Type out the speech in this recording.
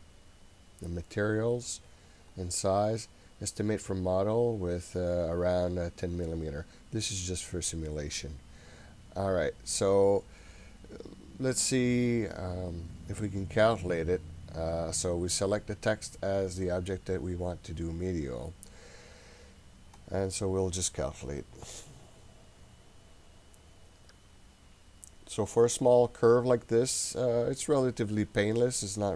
The materials and size, estimate from model with around 10 millimeter. This is just for simulation. Alright, so let's see if we can calculate it. So we select the text as the object that we want to do medial, and so we'll just calculate. So for a small curve like this, it's relatively painless. It's not